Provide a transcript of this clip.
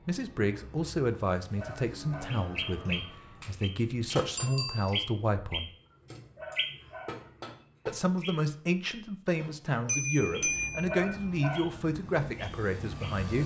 Mrs. Briggs also advised me to take some towels with me, as they give you such small towels to wipe on. At some of the most ancient and famous towns of Europe, and are going to leave your photographic apparatus behind you,